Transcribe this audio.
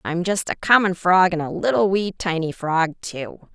I'm just a common frog and a little wee tiny frog, too.